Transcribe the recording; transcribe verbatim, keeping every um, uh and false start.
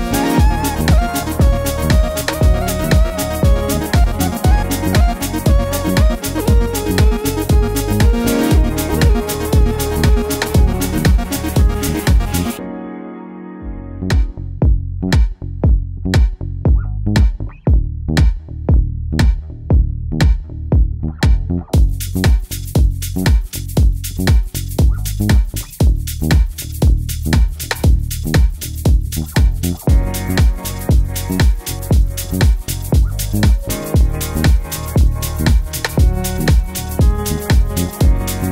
(no speech)